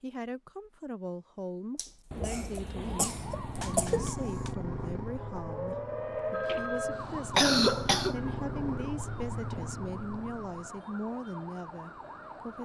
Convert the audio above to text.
He had a comfortable home, plenty to eat, and he was safe from every harm. But he was a prisoner, and having these visitors made him realize it more than ever.